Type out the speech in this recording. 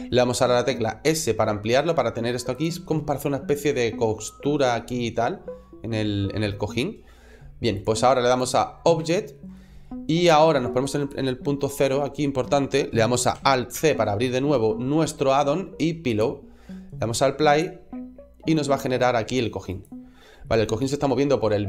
Le damos ahora a la tecla S para ampliarlo, para tener esto aquí, como para hacer una especie de costura aquí y tal, en el cojín. Bien, pues ahora le damos a Object y ahora nos ponemos en el punto 0, aquí importante, le damos a Alt-C para abrir de nuevo nuestro add-on y Pillow. Le damos a Apply y nos va a generar aquí el cojín. Vale, el cojín se está moviendo por el